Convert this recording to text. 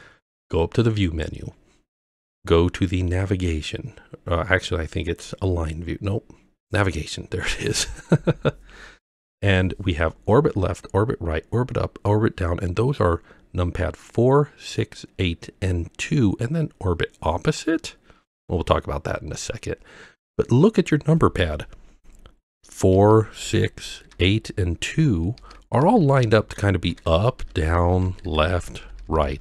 go up to the view menu, go to the navigation. Actually, I think it's align view. Nope, navigation. There it is. And we have orbit left, orbit right, orbit up, orbit down. And those are numpad 4, 6, 8, and 2. And then orbit opposite. Well, we'll talk about that in a second. But look at your number pad. 4, 6, 8, and 2 are all lined up to kind of be up, down, left, right.